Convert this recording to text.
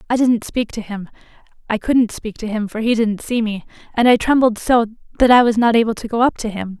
I didn't speak to him. I couldn't speak to him, for he didn't see me, and I trembled so that I was not able to go up to him.